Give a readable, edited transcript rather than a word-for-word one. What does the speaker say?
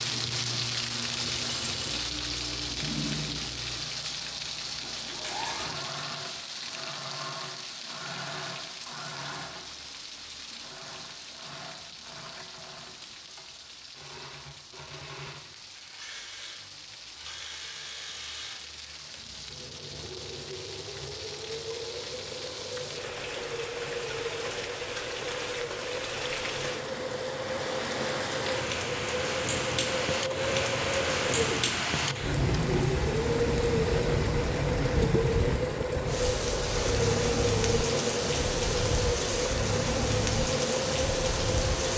(no speech)